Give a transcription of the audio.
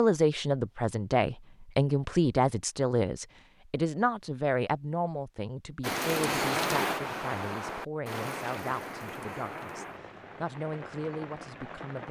realization of the present day, incomplete as it still is, it is not a very abnormal thing to be told these captured families pouring themselves out into the darkness, not knowing clearly what has become of